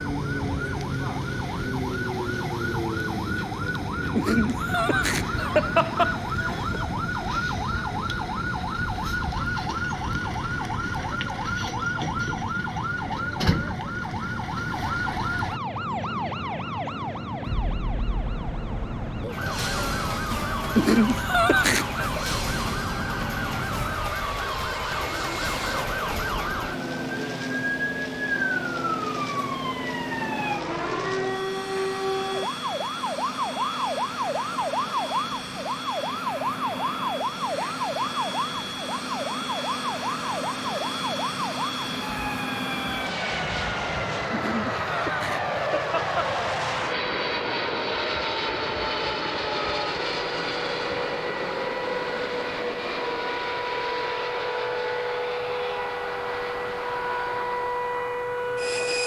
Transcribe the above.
(no speech)